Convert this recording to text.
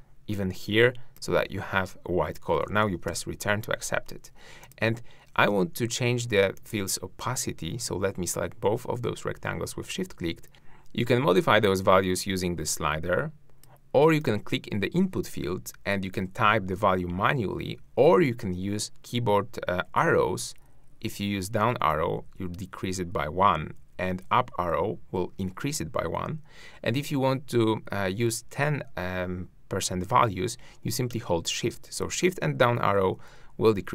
even here, so that you have a white color. Now you press return to accept it. And I want to change the fill's opacity, so let me select both of those rectangles with shift clicked. You can modify those values using the slider, or you can click in the input field and you can type the value manually, or you can use keyboard arrows. If you use down arrow, you decrease it by 1, and up arrow will increase it by 1. And if you want to use 10% values, you simply hold shift. So shift and down arrow will decrease